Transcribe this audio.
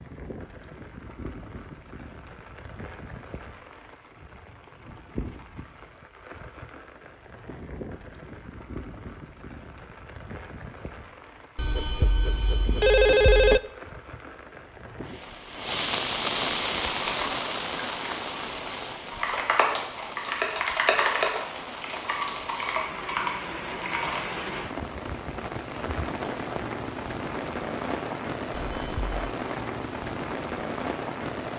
(no speech)